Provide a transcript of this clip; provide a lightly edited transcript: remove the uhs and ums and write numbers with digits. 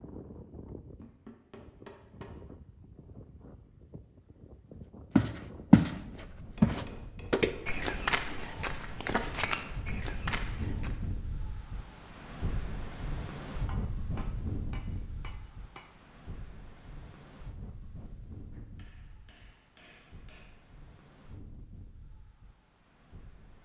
(no speech)